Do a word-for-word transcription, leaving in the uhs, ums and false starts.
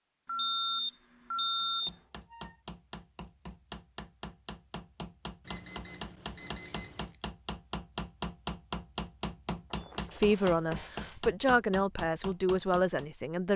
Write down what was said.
Fever on her, but jargonelle pears will do as well as anything, and the